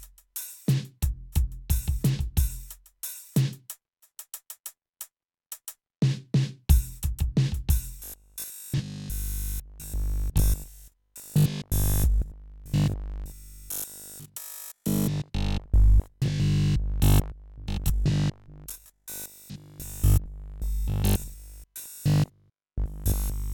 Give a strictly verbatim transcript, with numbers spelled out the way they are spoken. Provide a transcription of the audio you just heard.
(no speech)